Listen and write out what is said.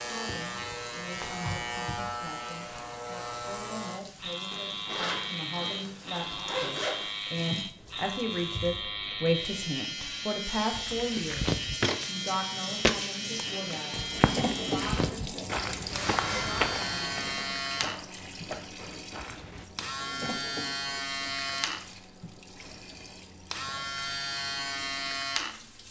Like a more simple pattern, like one of the most famous is the mahogany flagpole. And as he reached it, waved his hand. For the past 4 years, God knows how many before that, Barack Hussein has not only